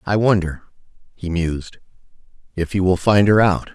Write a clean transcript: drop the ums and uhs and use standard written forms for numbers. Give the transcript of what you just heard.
"I wonder," he mused, "if he will find her out."